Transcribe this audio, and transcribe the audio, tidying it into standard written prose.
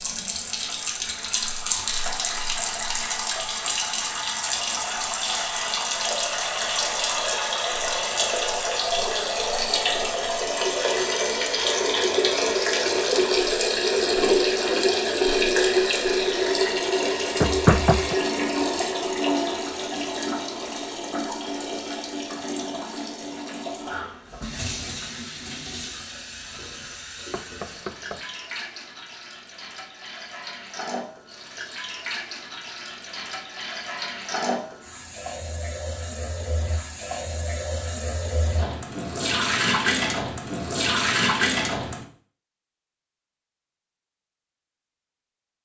(no speech)